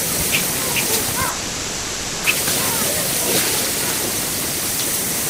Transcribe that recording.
(no speech)